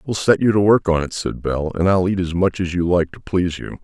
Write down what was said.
"We'll set you to work on it," said Belle, "and I'll eat as much as you like to please you."